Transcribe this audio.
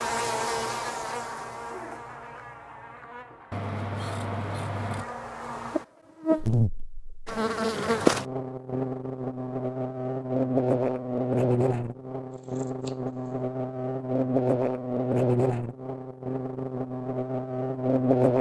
(no speech)